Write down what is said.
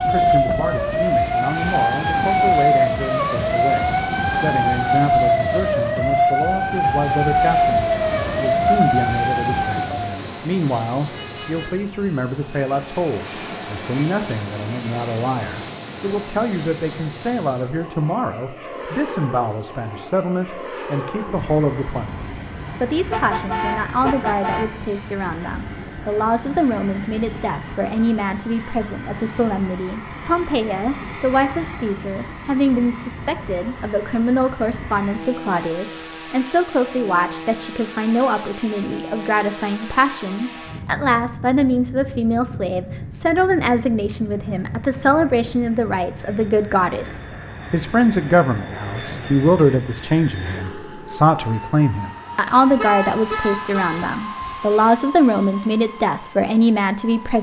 Christian departed fuming, none the more on the coastal weight anchor and sailed away, setting an example of desertion from which the lost his white-leather captains would soon be unable to restrain. Meanwhile, feel pleased to remember the tale I've told, and say nothing that'll make me out a liar. It will tell you that they can sail out of here tomorrow, disembowel the Spanish settlement, and keep the whole of the plunder. But these cautions were not all the guard that was placed around them. The laws of the Romans made it death for any man to be present at the solemnity. Pompeia, the wife of Caesar, having been suspected of the criminal correspondence with Claudius, and so closely watched that she could find no opportunity of gratifying her passion, at last, by the means of a female slave, settled an assignation with him at the celebration of the rites of the good goddess. His friends at Government House, bewildered at this change in him, sought to reclaim him. Not all the guard that was placed around them. The laws of the Romans made it death for any man to be present